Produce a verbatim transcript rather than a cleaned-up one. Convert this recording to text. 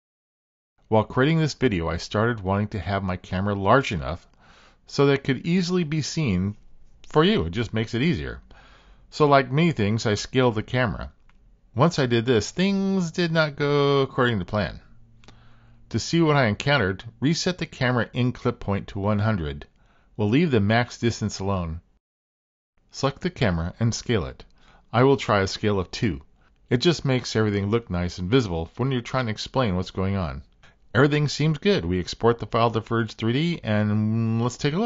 While creating this video, I started wanting to have my camera large enough so that it could easily be seen for you. It just makes it easier. So like many things, I scaled the camera. Once I did this, things did not go according to plan. To see what I encountered, reset the camera in clip point to one hundred. We'll leave the max distance alone. Select the camera and scale it. I will try a scale of two. It just makes everything look nice and visible when you're trying to explain what's going on. Everything seems good. We export the file to Verge three D and let's take a look.